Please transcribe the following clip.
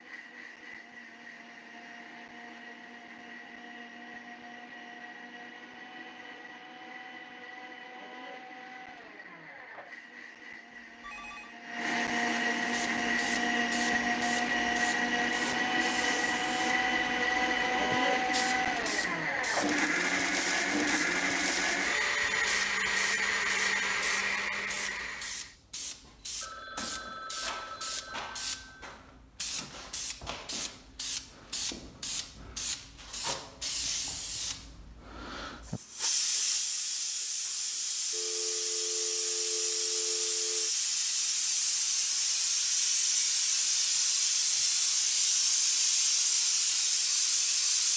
(no speech)